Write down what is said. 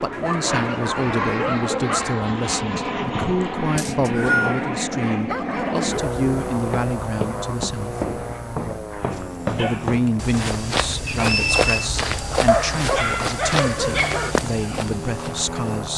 But one sound was audible, and we stood still and listened. The cool, quiet bubble of a little stream, lost to view in the valley ground to the south. All the green vineyards round its crest, and tranquil as eternity, lay in the breath of skies.